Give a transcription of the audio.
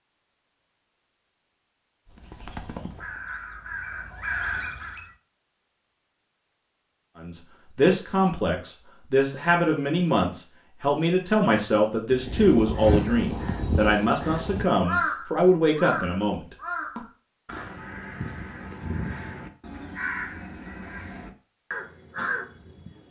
This complex, this habit of many months, helped me to tell myself that this too was all a dream, that I must not succumb, for I would wake up in a moment.